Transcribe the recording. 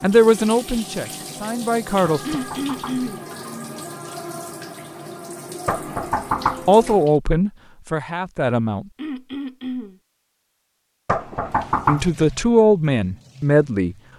And there was an open check, signed by Cardlestone. Also open for half that amount. And to the two old men, Medley,